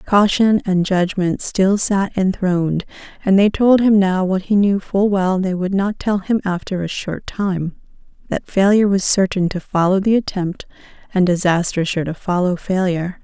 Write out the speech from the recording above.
Caution and judgment still sat enthroned, and they told him now what he knew full well they would not tell him after a short time, that failure was certain to follow the attempt, and disaster sure to follow failure.